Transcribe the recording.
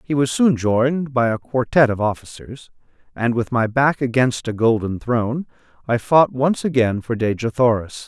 He was soon joined by a quartet of officers, and with my back against a golden throne, I fought once again for Dejothoros.